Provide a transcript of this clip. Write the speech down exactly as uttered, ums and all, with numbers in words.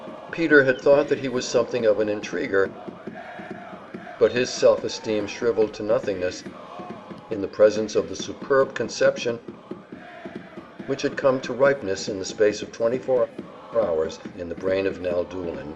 Peter had thought that he was something of an intriguer, but his self esteem shriveled to nothingness in the presence of the superb conception which had come to ripeness in the space of twenty four hours in the brain of Nell Doolin.